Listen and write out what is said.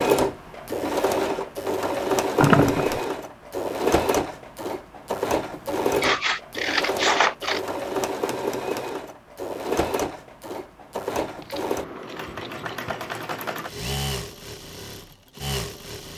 (no speech)